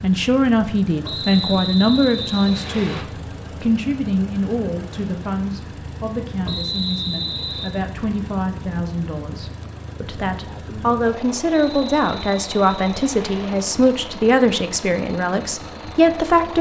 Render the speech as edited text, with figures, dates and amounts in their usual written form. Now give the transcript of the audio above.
And sure enough he did, and quite a number of times too, contributing in all to the funds of the Countess in his memory about $25,000. That, although considerable doubt as to authenticity has smooched the other Shakespearean relics, yet the fact